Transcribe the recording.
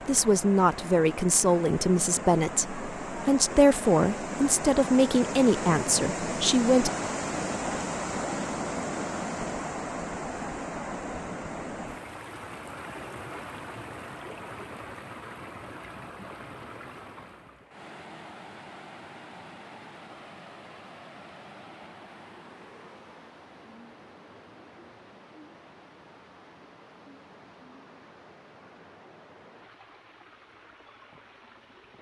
This was not very consoling to Mrs. Bennet, and therefore, instead of making any answer, she went